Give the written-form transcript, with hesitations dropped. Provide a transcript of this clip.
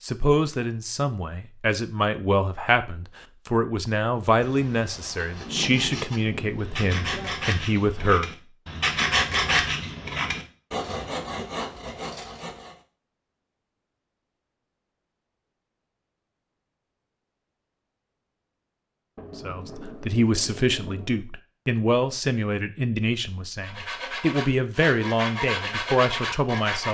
Suppose that in some way, as it might well have happened, for it was now vitally necessary that she should communicate with him and he with her. That he was sufficiently duped. In well-simulated indignation was saying, "It will be a very long day before I shall trouble myself